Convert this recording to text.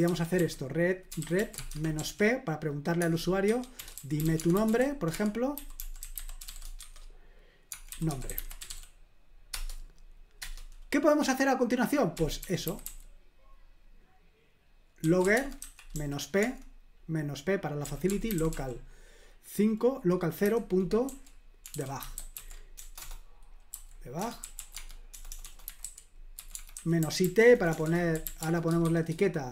Y vamos a hacer esto, red -p, para preguntarle al usuario, dime tu nombre, por ejemplo. Nombre. ¿Qué podemos hacer a continuación? Pues eso. Logger -p para la facility, local 0.debug. Debug. -it para poner, ahora ponemos la etiqueta